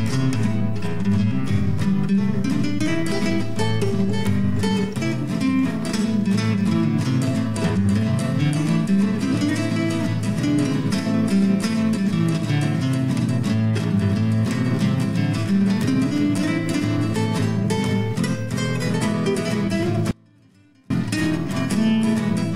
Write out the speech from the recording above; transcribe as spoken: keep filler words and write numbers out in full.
(no speech)